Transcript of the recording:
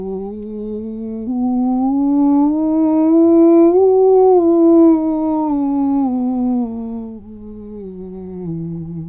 (no speech)